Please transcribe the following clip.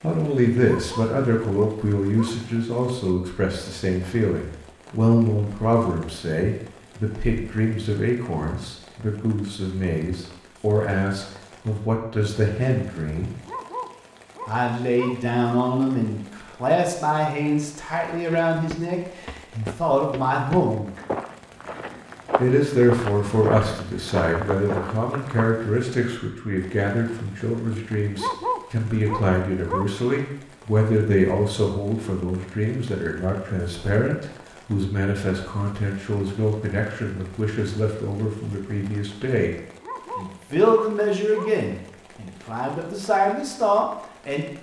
Not only this, but other colloquial usages also express the same feeling. Well-known proverbs say, "The pig dreams of acorns, the goose of maize," or ask, "Of what does the hen dream?" I laid down on him and clasped my hands tightly around his neck and thought of my home. It is therefore for us to decide whether the common characteristics which we have gathered from children's dreams can be applied universally, whether they also hold for those dreams that are not transparent, whose manifest content shows no connection with wishes left over from the previous day. And filled the measure again, and climbed up the side of the stalk, and